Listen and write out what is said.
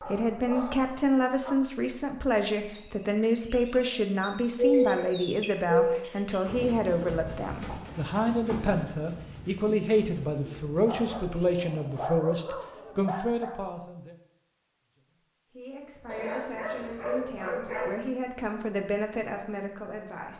It had been Captain Levison's recent pleasure that the newspapers should not be seen by Lady Isabel until he had overlooked them. The hind and the panther, equally hated by the ferocious population of the forest, conferred a part of their... He expired this afternoon in town, where he had come for the benefit of medical advice.